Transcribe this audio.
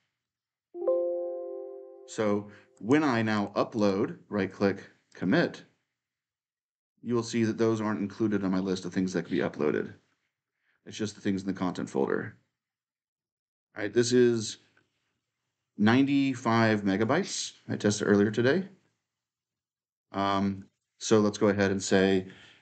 So when I now upload, right-click, commit, you will see that those aren't included on my list of things that can be uploaded. It's just the things in the content folder. All right, this is 95 megabytes. I tested earlier today. So let's go ahead and say